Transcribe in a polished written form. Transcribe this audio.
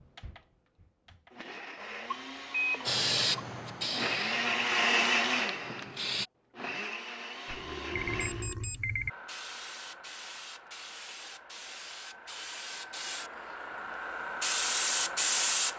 (no speech)